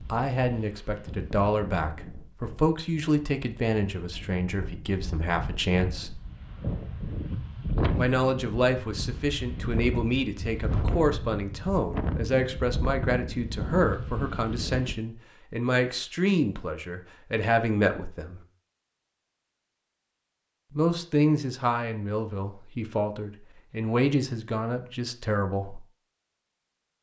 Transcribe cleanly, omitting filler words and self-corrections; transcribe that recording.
I hadn't expected $1 back, for folks usually take advantage of a stranger if he gives them half a chance. My knowledge of life was sufficient to enable me to take up a corresponding tone as I expressed my gratitude to her for her condescension and my extreme pleasure at having met with them. "Most things is high in Millville," he faltered, "and wages has gone up just terrible."